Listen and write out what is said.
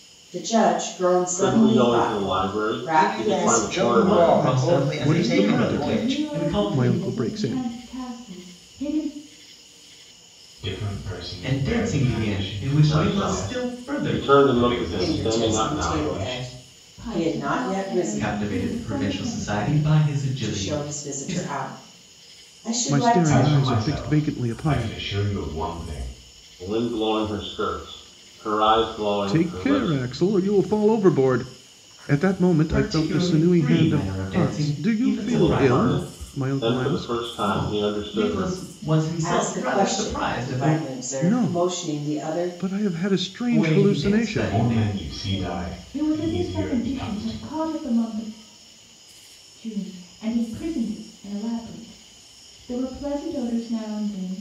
The judge, grown suddenly thoughtful, wrapped his What is the context? My uncle breaks in. And dancing began, in which we must still further turn and look at him standing up now. He had not yet risen. Captivated the provincial society by his agility. To show his visitor out. I should like to tell you. My staring eyes are fixed vacantly upon him. I can assure you of one thing. The wind blowing her skirts, her eyes glowing. Take care, Axel, or you will fall overboard. At that moment, I felt the sinewy hand of Hans. Do you feel ill? My uncle asked. For the first time, he understood her. Was himself rather surprised about it. No, motioning the other. But I have had a strange hallucination. The more men you see die, the easier it becomes. Caught at the moment, and imprisoned in a labyrinth. There were pleasant odors now and then.